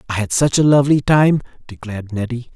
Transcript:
"I had such a lovely time," declared Nettie.